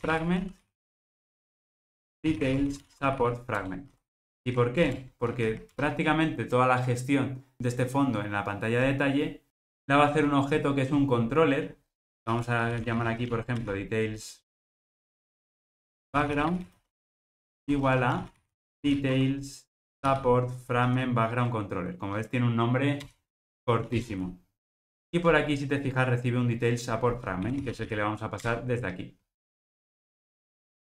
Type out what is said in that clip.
fragment details support fragment. ¿Y por qué? Porque prácticamente toda la gestión de este fondo en la pantalla de detalle la va a hacer un objeto que es un controller. Vamos a llamar aquí, por ejemplo, details background igual a details support fragment background controller. Como ves, tiene un nombre cortísimo. Y por aquí, si te fijas, recibe un details support fragment, que es el que le vamos a pasar desde aquí.